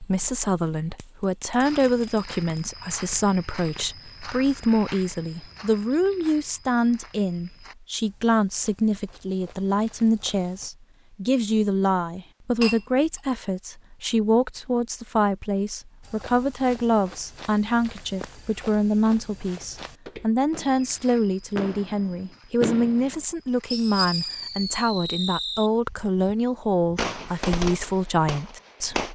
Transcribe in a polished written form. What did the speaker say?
Mr. Sutherland, who had turned over the document as his son approached, breathed more easily. "The room you stand in," she glanced significantly at the light in the chairs, "gives you the lie." But with a great effort, she walked towards the fireplace, recovered her gloves and handkerchief, which were on the mantelpiece, and then turned slowly to Lady Henry. He was a magnificent-looking man and towered in that old colonial hall like a youthful giant.